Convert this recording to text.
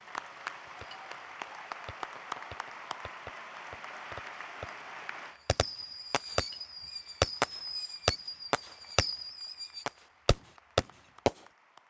(no speech)